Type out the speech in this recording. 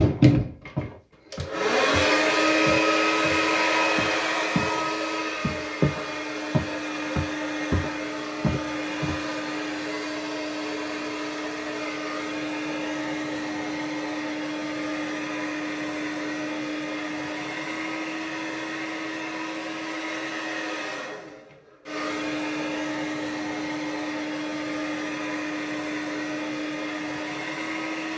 (no speech)